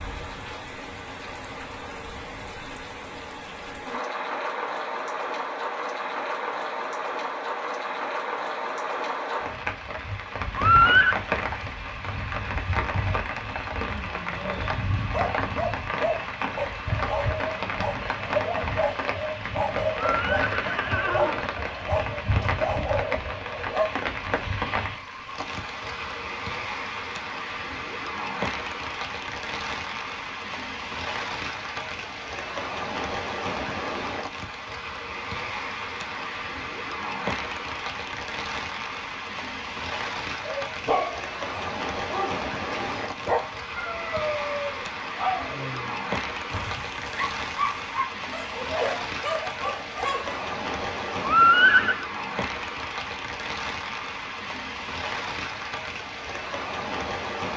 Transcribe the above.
(no speech)